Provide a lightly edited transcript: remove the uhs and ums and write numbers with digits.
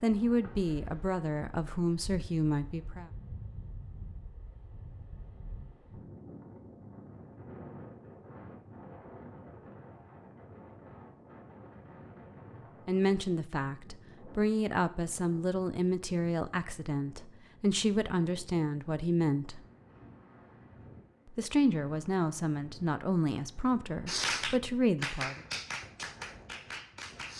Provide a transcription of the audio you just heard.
then he would be a brother of whom Sir Hugh might be proud. And mention the fact, bringing it up as some little immaterial accident, and she would understand what he meant. The stranger was now summoned not only as prompter, but to read the part.